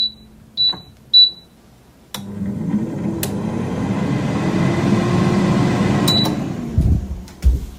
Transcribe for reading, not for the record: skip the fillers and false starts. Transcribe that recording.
(no speech)